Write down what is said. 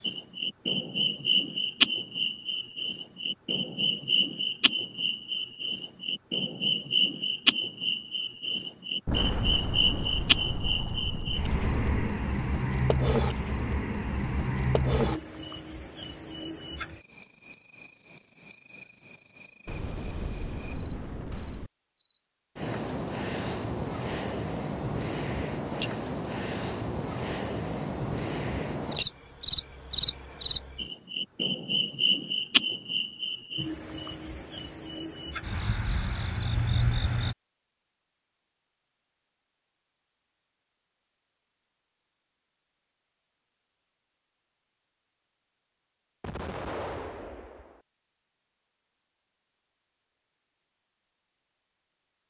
(no speech)